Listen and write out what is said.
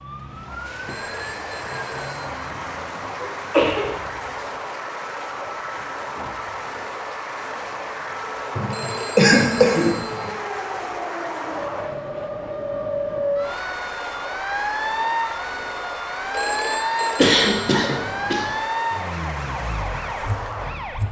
(no speech)